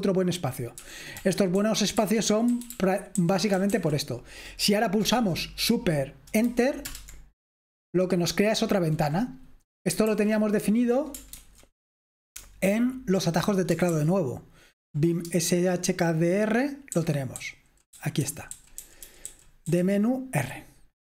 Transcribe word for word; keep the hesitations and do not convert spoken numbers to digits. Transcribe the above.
otro buen espacio. Estos buenos espacios son básicamente por esto. Si ahora pulsamos Super Enter, lo que nos crea es otra ventana. Esto lo teníamos definido en los atajos de teclado de nuevo. Vim S H K D R lo tenemos. Aquí está. De menú R.